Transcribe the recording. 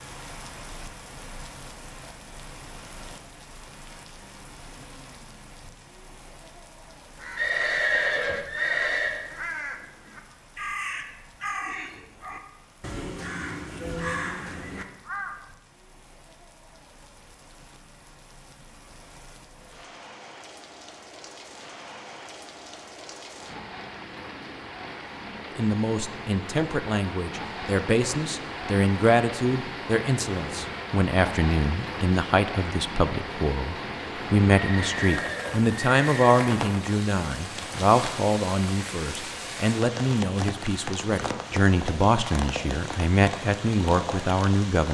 In the most intemperate language, their baseness, their ingratitude, their insolence. One afternoon, in the height of this public quarrel, we met in the street. When the time of our meeting drew nigh, Ralph called on me first, and let me know his piece was ready. Journey to Boston this year, I met at New York with our new governor.